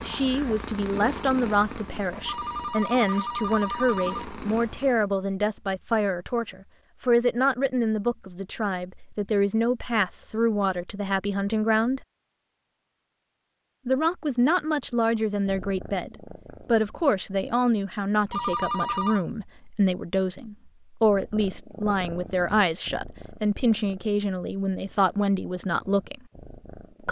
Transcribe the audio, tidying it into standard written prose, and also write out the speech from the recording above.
She was to be left on the rock to perish, an end to one of her race more terrible than death by fire or torture, for is it not written in the book of the tribe that there is no path through water to the happy hunting ground? The rock was not much larger than their great bed, but of course they all knew how not to take up much room, and they were dozing, or at least lying with their eyes shut, and pinching occasionally when they thought Wendy was not looking.